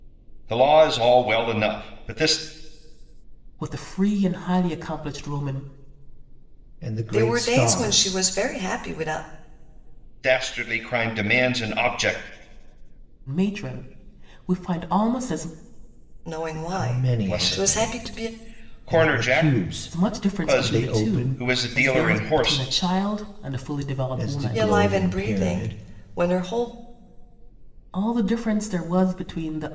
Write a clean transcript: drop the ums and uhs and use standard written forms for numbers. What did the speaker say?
The law is all well enough, but this... With the free and highly accomplished Roman... And the great There were days when she was very happy without... Dastardly crime demands an object. Matron, we find almost as... Knowing why. Many. She was happy to be... Corner Jack was much different between the two, who was a dealer in horses. Between a child and a fully developed woman. Alive and breathing, when her whole... All the difference there was between the